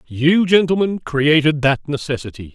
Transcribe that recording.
You, gentlemen, created that necessity.